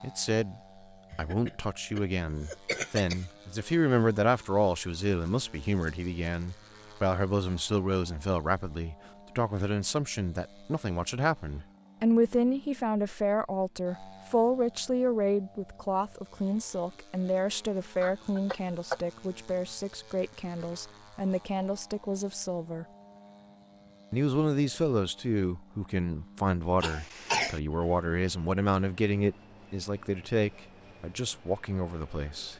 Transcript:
It said, "I won't touch you again." Then, as if he remembered that after all she was ill and must be humoured, he began, while her bosom still rose and fell rapidly, to talk with an assumption that nothing much had happened. And within he found a fair altar, full richly arrayed with cloth of clean silk, and there stood a fair clean candlestick, which bare 6 great candles, and the candlestick was of silver. And he was one of these fellows, too, who can find water, tell you where water is and what amount of getting it is likely to take, by just walking over the place.